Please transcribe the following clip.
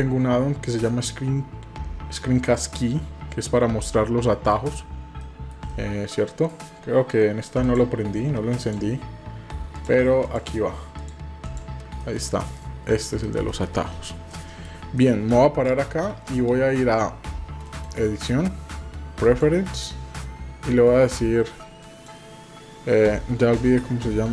Tengo un add-on que se llama Screencast Key, que es para mostrar los atajos, ¿cierto? Creo que en esta no lo prendí, no lo encendí, pero aquí va. Ahí está, este es el de los atajos. Bien, me voy a parar acá y voy a ir a edición, preference, y le voy a decir, ya olvidé cómo se llama.